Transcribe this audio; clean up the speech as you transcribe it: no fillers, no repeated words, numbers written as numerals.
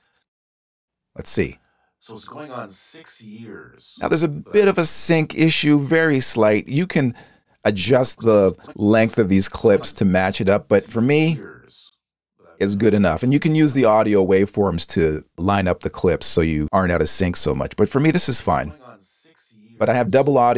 Let's see. So it's going on 6 years. Now there's a bit of a sync issue, very slight. You can adjust the length of these clips to match it up, but for me, it's good enough. And you can use the audio waveforms to line up the clips so you aren't out of sync so much. But for me, this is fine. But I have double audio.